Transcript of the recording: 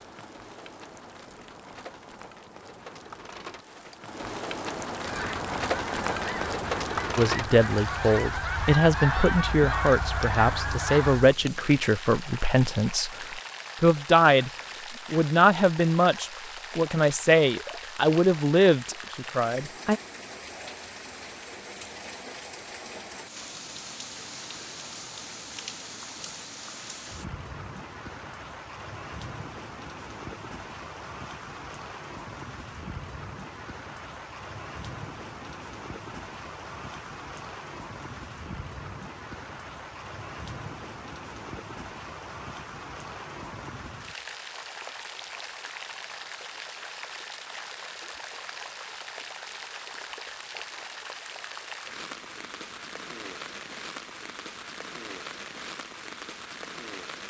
Was deadly cold. It has been put into your hearts, perhaps, to save a wretched creature for repentance. To have died would not have been much. What can I say? I would have lived, she cried.